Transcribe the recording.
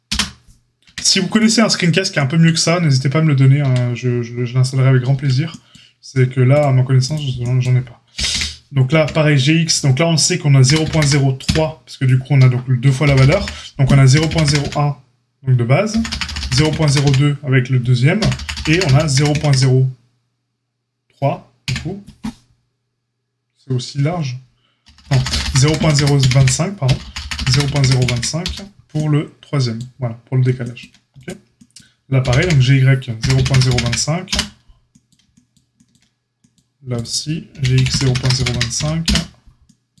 Si vous connaissez un screencast qui est un peu mieux que ça, n'hésitez pas à me le donner, hein, je l'installerai avec grand plaisir. C'est que là, à ma connaissance, j'en ai pas. Donc là, pareil, GX, donc là on sait qu'on a 0.03, parce que du coup on a donc 2 fois la valeur. Donc on a 0.01 donc de base, 0.02 avec le deuxième, et on a 0.03, du coup. C'est aussi large. Non, 0.025, pardon. 0.025 pour le troisième, voilà, pour le décalage. Okay. Là pareil, donc GY 0.025. Là aussi, GX 0.025.